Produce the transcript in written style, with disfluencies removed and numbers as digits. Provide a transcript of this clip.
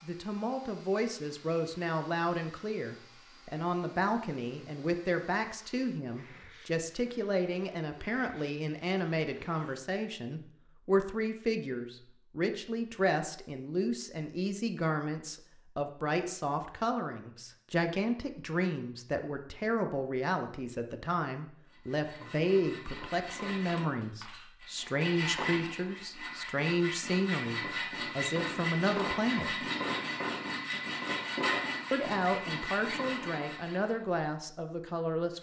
The tumult of voices rose now loud and clear, and on the balcony, and with their backs to him, gesticulating and apparently in animated conversation, were 3 figures, richly dressed in loose and easy garments of bright soft colorings. Gigantic dreams that were terrible realities at the time left vague, perplexing memories. Strange creatures, strange scenery, as if from another planet. Put out and partially drank another glass of the colorless